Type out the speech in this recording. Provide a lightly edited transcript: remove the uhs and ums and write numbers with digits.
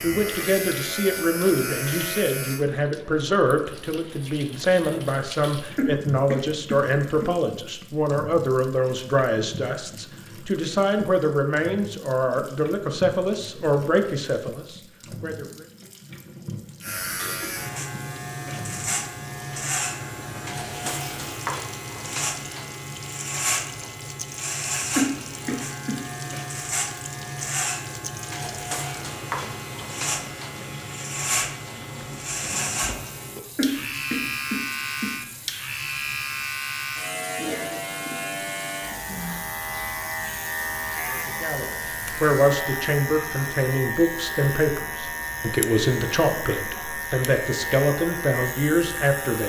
We went together to see it removed, and you said you would have it preserved till it could be examined by some ethnologist or anthropologist, one or other of those dryas dusts, to decide whether remains are dolichocephalus or brachycephalus, whether... Where was the chamber containing books and papers? I think it was in the chalk pit, and that the skeleton found years after that